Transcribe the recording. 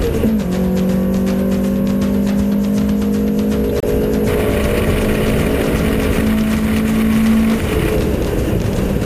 (no speech)